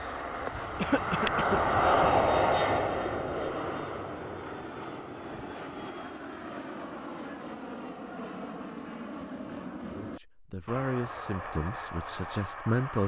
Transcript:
the various symptoms which suggest mental